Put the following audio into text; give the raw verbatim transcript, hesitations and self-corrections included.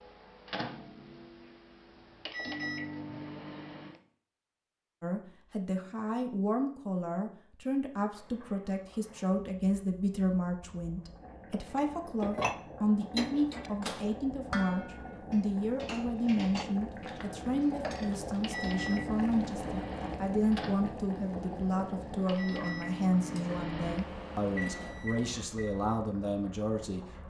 Had the high, warm collar turned up to protect his throat against the bitter March wind. At five o'clock on the evening of the eighteenth of March, in the year already mentioned, a train left Euston Station for Manchester. I didn't want to have the blood of two of you on my hands in one day. Irons graciously allow them their majority